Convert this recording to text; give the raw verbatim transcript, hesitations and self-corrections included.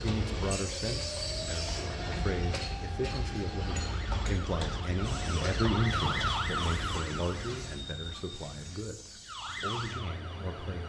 In its broader sense, the phrase efficiency of labor implies any and every influence that makes for a larger and better supply of goods, or the gain or pleasure